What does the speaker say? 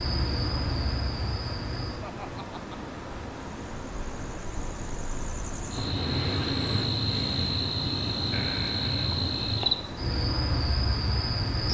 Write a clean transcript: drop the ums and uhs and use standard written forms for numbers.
(no speech)